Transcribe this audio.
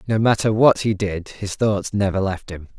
No matter what he did, his thoughts never left him.